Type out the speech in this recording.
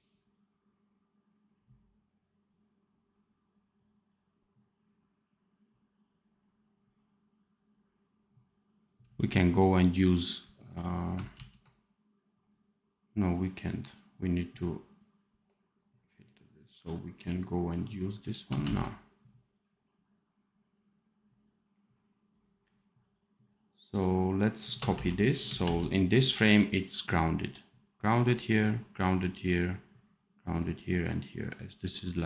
We can go and use, no, we can't. We need to filter this. So we can go and use this one now. So let's copy this. So in this frame, it's grounded. Grounded here, grounded here, grounded here, and here, as this is like